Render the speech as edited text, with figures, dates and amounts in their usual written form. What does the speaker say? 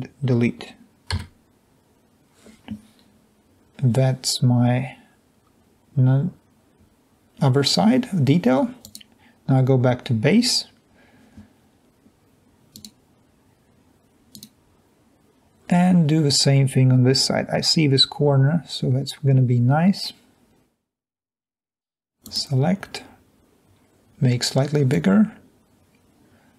delete. That's my other side detail. Now I go back to base. And do the same thing on this side. I see this corner, so that's going to be nice. Select, make slightly bigger,